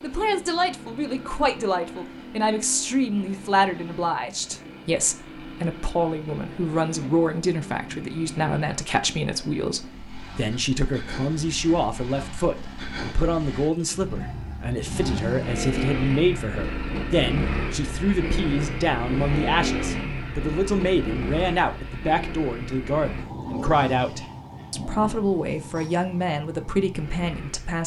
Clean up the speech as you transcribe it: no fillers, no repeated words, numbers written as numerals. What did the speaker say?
The plan's delightful, really quite delightful, and I'm extremely flattered and obliged. Yes, an appalling woman who runs a roaring dinner factory that used now and then to catch me in its wheels. Then she took her clumsy shoe off her left foot and put on the golden slipper, and it fitted her as if it had been made for her. Then she threw the peas down among the ashes, but the little maiden ran out at the back door into the garden and cried out, "It's a profitable way for a young man with a pretty companion to pass